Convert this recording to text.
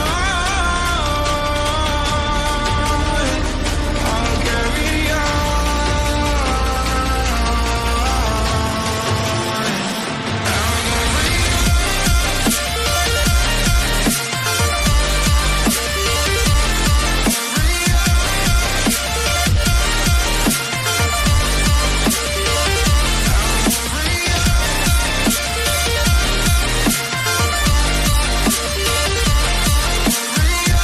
(no speech)